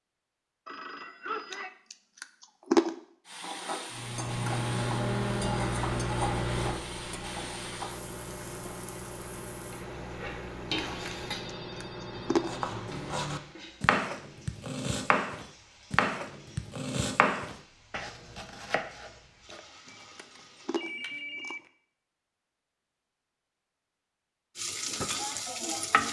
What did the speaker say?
(no speech)